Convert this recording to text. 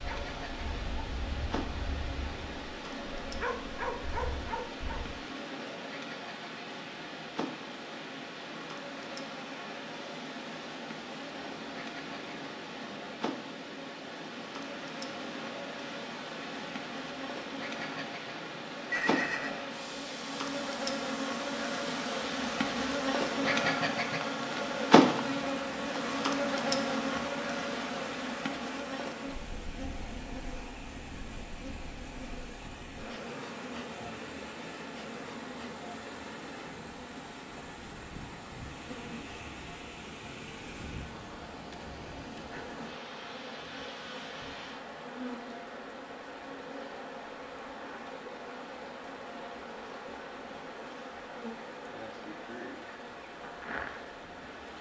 (no speech)